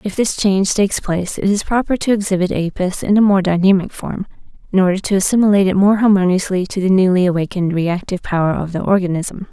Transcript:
If this change takes place, it is proper to exhibit Apis in a more dynamic form, in order to assimilate it more harmoniously to the newly awakened reactive power of the organism.